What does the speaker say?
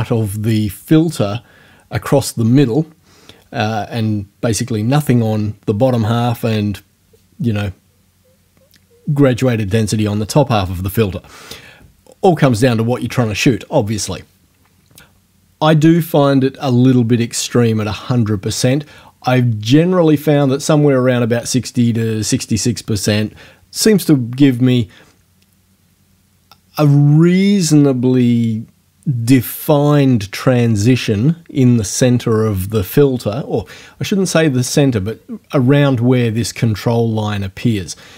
of the filter across the middle, and basically nothing on the bottom half, and, you know, graduated density on the top half of the filter. All comes down to what you're trying to shoot, obviously. I do find it a little bit extreme at 100%. I've generally found that somewhere around about 60 to 66% seems to give me a reasonably defined transition in the center of the filter, or I shouldn't say the center, but around where this control line appears.